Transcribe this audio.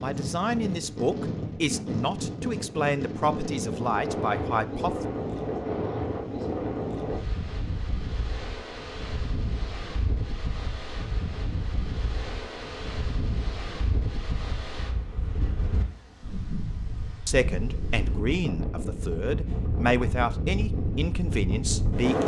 My design in this book is not to explain the properties of light by hypothesis. Second and green of the third may without any inconvenience be